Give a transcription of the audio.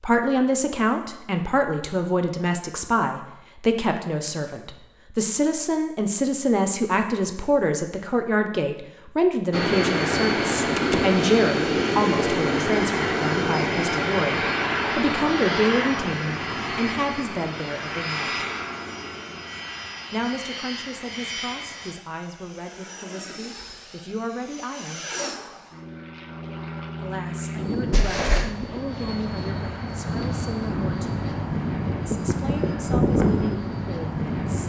Partly on this account, and partly to avoid a domestic spy, they kept no servant. The citizen and citizeness who acted as porters at the courtyard gate rendered them occasional service, and Jerry, almost wholly transferred to them by Mr. Lorry, had become their daily retainer and had his bed there every night. "Now, Mr. Cruncher," said Miss Pross, whose eyes were red with felicity, "if you are ready, I am." "Alas, I knew it well, and you overwhelm me by your glance, for I will say no more to you." This explained itself as meaning old Miss.